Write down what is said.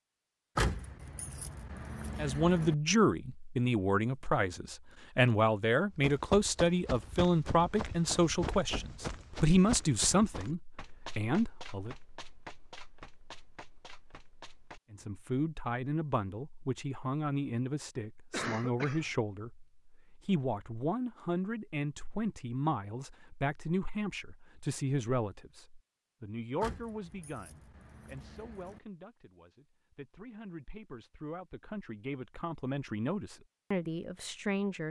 as one of the jury in the awarding of prizes, and while there made a close study of philanthropic and social questions. But he must do something, and some food tied in a bundle, which he hung on the end of a stick slung over his shoulder. He walked 120 miles back to New Hampshire to see his relatives. The New Yorker was begun, and so well conducted was it that 300 papers throughout the country gave it complimentary notices. Of strangers